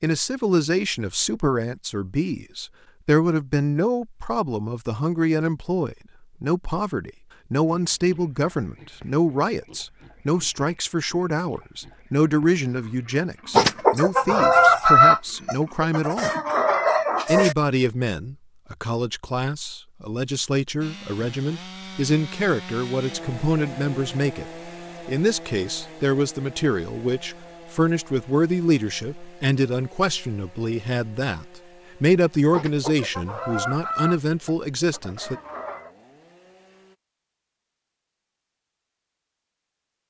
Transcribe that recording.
In a civilization of super ants or bees, there would have been no problem of the hungry unemployed, no poverty, no unstable government, no riots, no strikes for short hours, no derision of eugenics, no thieves, perhaps no crime at all. Any body of men, a college class, a legislature, a regiment, is in character what its component members make it. In this case, there was the material which, furnished with worthy leadership, and it unquestionably had that, made up the organization whose not uneventful existence